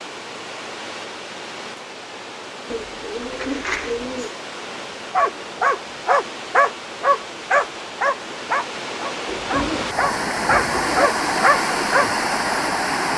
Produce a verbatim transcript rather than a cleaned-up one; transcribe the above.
(no speech)